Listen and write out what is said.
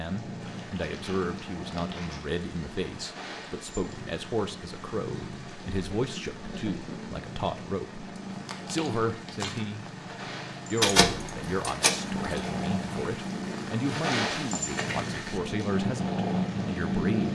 And I observed he was not only red in the face, but spoke as hoarse as a crow, and his voice shook, too, like a taut rope. "Silver," said he, "you're old, and you're honest, or has you mean for it, and you've money, too, lots of poor sailors, hasn't it? And you're brave,